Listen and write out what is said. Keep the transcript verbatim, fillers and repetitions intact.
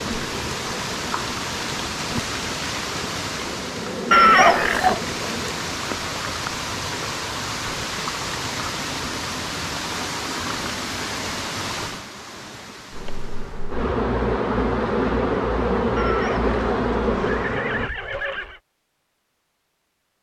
(no speech)